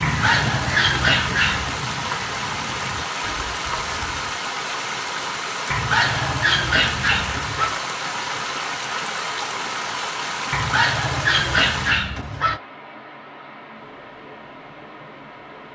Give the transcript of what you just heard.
(no speech)